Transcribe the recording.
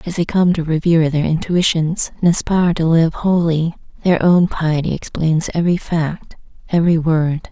as they come to revere their intuitions and aspire to live wholly. Their own piety explains every fact, every word,